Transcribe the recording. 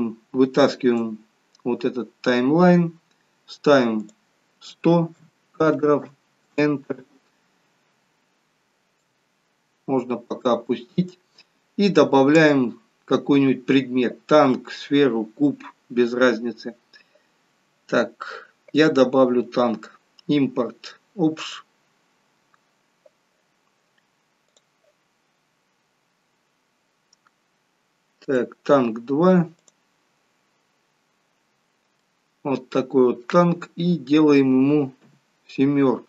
вытаскиваем вот этот таймлайн, ставим 100 кадров, Enter. Можно пока опустить. И добавляем какой-нибудь предмет. Танк, сферу, куб, без разницы. Так, я добавлю танк. Импорт. Опш. Так, танк 2. Вот такой вот танк. И делаем ему 7.